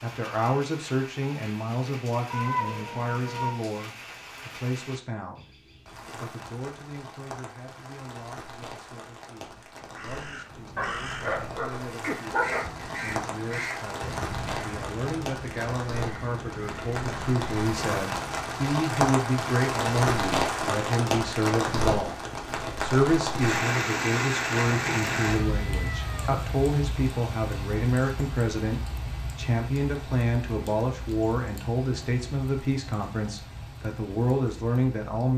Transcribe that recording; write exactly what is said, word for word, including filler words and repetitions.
After hours of searching and miles of walking and inquiries of the Lord, the place was found. But the door to the enclosure had to be unlocked with a silver key. We are learning that the Galilean carpenter told the truth when he said, "He who would be great among you, let him be servant of all." Service is one of the greatest words in human language. God told his people how the great American president championed a plan to abolish war and told the statesmen of the peace conference that the world is learning that all